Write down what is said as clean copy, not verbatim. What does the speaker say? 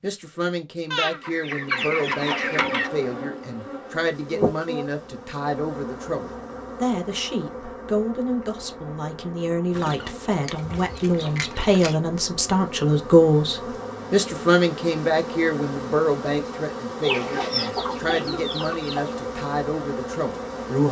Mr. Fleming came back here when the borough bank threatened failure and tried to get money enough to tide over the trouble. There the sheep, golden and gospel-like in the early light, fed on wet lawns, pale and unsubstantial as gauze. Mr. Fleming came back here when the borough bank threatened failure and tried to get money enough to tide over the trouble.